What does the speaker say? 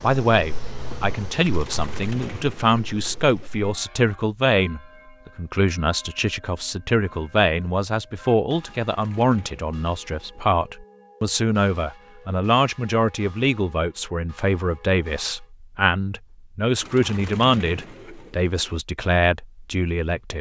By the way, I can tell you of something that would have found you scope for your satirical vein. The conclusion as to Chichikov's satirical vein was, as before, altogether unwarranted on Nozdrev's part. It was soon over, and a large majority of legal votes were in favour of Davis, and, no scrutiny demanded, Davis was declared duly elected.